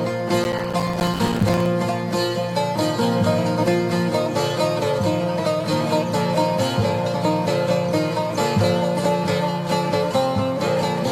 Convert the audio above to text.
(no speech)